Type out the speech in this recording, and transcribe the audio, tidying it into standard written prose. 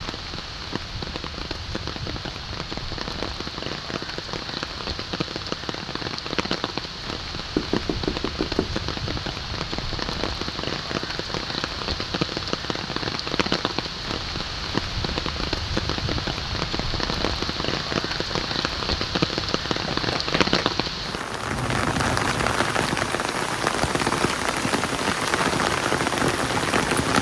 (no speech)